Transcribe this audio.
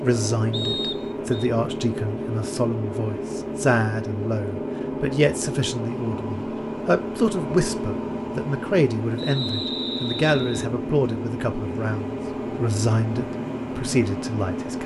"Resigned it," said the Archdeacon in a solemn voice, sad and low, but yet sufficiently audible. A sort of whisper that Macready would have envied, and the galleries have applauded with a couple of rounds. "Resigned it," proceeded to light his